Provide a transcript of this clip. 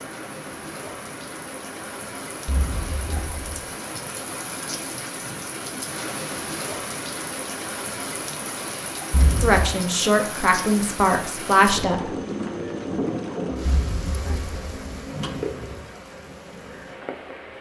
Correction, short crackling sparks flashed up.